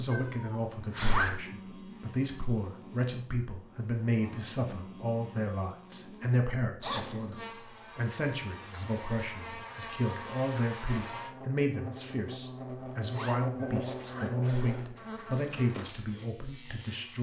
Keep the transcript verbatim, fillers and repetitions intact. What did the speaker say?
a wicked and awful determination, but these poor, wretched people had been made to suffer all their lives, and their parents before them, and centuries of oppression had killed all their pity and made them as fierce as wild beasts that only wait for their cages to be opened to destroy